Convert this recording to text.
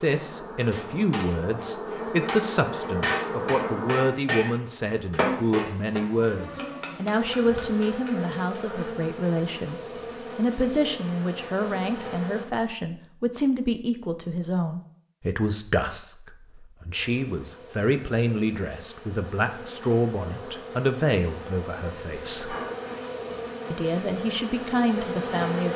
This, in a few words, is the substance of what the worthy woman said in a good many words. And now she was to meet him in the house of her great relations, in a position in which her rank and her fashion would seem to be equal to his own. It was dusk, and she was very plainly dressed with a black straw bonnet and a veil over her face. The idea that he should be kind to the family of